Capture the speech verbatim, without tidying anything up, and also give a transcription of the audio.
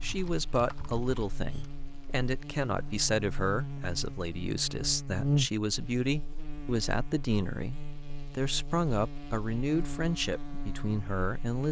She was but a little thing, and it cannot be said of her, as of Lady Eustace, that mm. she was a beauty. Who was at the deanery, there sprung up a renewed friendship between her and Elizabeth.